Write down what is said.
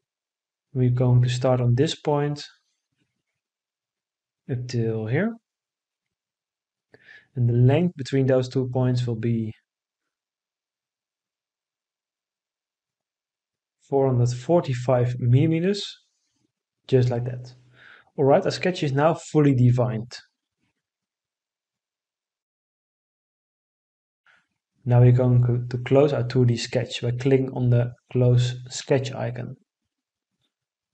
We're going to start on this point up till here. And the length between those 2 points will be 445 millimeters, just like that. Alright, our sketch is now fully defined. Now we're going to close our 2D sketch by clicking on the close sketch icon.